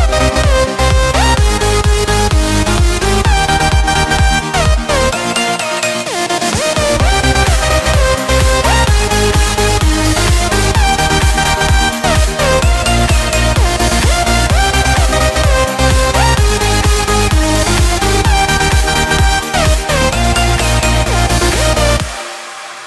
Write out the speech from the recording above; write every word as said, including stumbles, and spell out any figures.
(no speech)